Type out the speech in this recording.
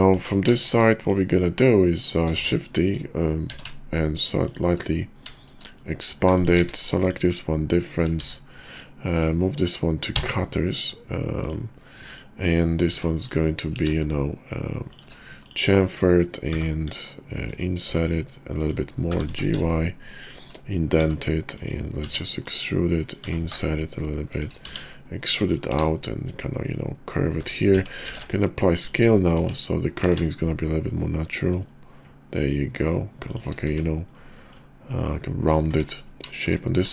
Now from this side, what we're gonna do is Shift D and start lightly expand it, select this one, difference, move this one to cutters, and this one's going to be, you know, chamfered, and insert it a little bit more, GY, indent it, and let's just extrude it, insert it a little bit, extrude it out, and kind of, you know, curve it here. Can apply scale now, so the curving is going to be a little bit more natural. There you go, kind of like a, you know, like a rounded shape on this